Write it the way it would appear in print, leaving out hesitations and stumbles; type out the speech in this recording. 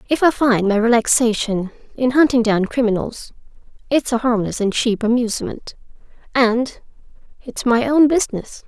If I find my relaxation in hunting down criminals, it's a harmless and cheap amusement. And it's my own business.